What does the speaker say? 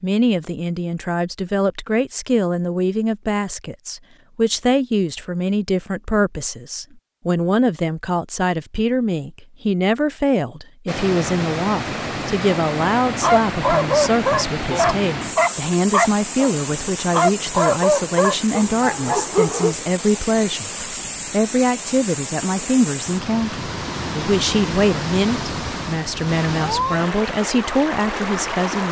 Many of the Indian tribes developed great skill in the weaving of baskets, which they used for many different purposes. When one of them caught sight of Peter Mink, he never failed, if he was in the water, to give a loud slap upon the surface with his tail. The hand is my feeler with which I reach through isolation and darkness and seize every pleasure, every activity that my fingers encounter. I wish he'd wait a minute, Master Meadow Mouse grumbled as he tore after his cousin